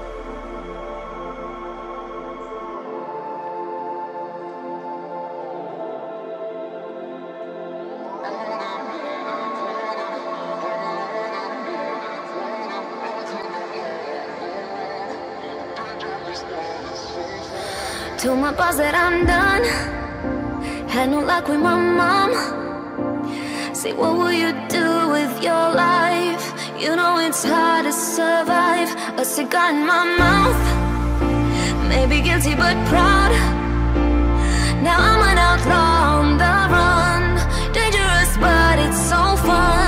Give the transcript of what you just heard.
Told my boss that I'm done. Had no luck with my mom. Say, what will you do with your life? You know it's hard to survive. A cigar in my mouth. Maybe guilty but proud. Now I'm an outlaw on the run. Dangerous but it's so fun.